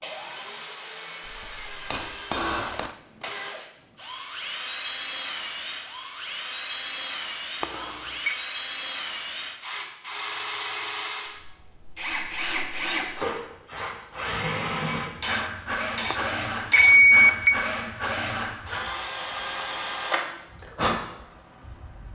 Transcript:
(no speech)